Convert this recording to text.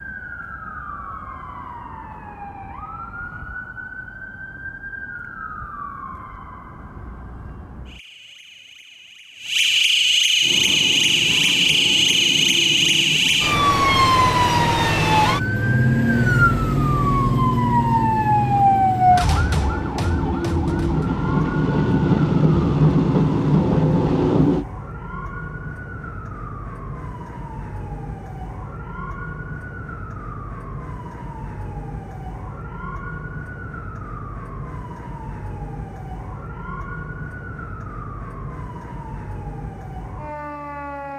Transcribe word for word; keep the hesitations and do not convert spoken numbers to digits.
(no speech)